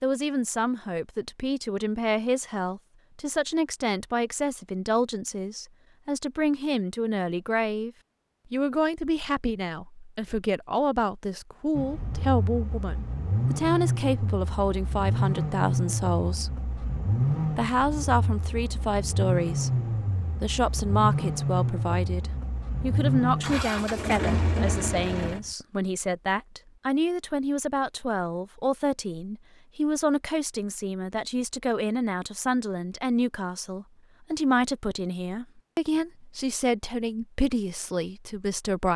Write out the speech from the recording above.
There was even some hope that Peter would impair his health to such an extent by excessive indulgences as to bring him to an early grave. "You are going to be happy now, and forget all about this cruel, terrible woman." The town is capable of holding 500,000 souls. The houses are from 3 to 5 stories. The shops and markets well provided. You could have knocked me down with a feather, as the saying is, when he said that. I knew that when he was about 12 or 13, he was on a coasting steamer that used to go in and out of Sunderland and Newcastle, and he might have put in here. Again, she said, turning piteously to Mr. Bright.